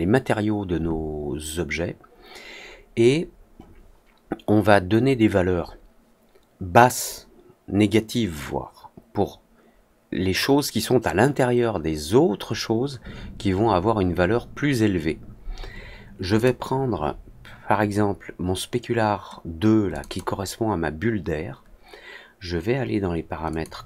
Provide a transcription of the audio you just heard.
les matériaux de nos objets, et on va donner des valeurs basses, négatives voire, pour les choses qui sont à l'intérieur des autres choses qui vont avoir une valeur plus élevée. Je vais prendre par exemple mon spécular 2 là, qui correspond à ma bulle d'air. Je vais aller dans les paramètres